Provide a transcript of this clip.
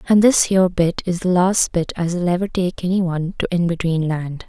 And this here bit is the last bit as I'll ever take anyone to In Between Land.